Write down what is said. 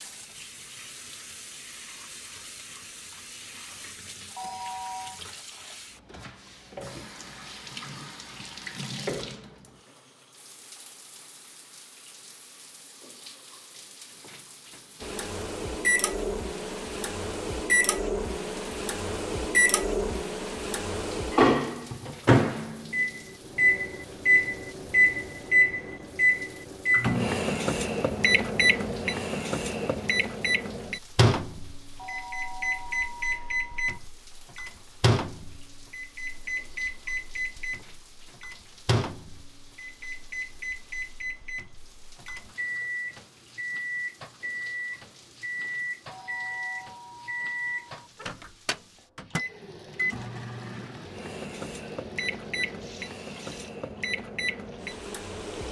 (no speech)